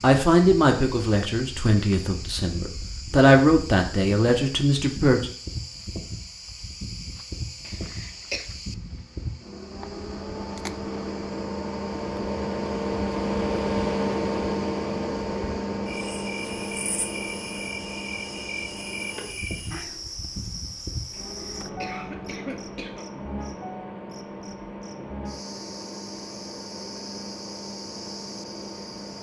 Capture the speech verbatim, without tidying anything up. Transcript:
I find in my book of letters, twentieth of December, that I wrote that day a letter to Mister Burt.